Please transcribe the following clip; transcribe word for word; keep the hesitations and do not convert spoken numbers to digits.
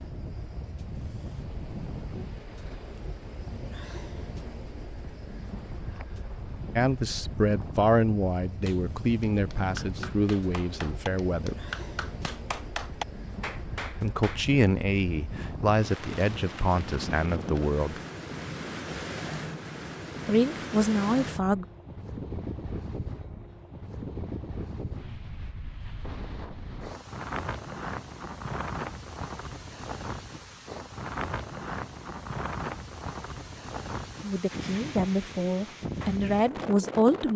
Canvas spread far and wide, they were cleaving their passage through the waves in fair weather. And Colchian Aeae lies at the edge of Pontus and of the world. Rin was now a fog. With the king and the four, and Red was all to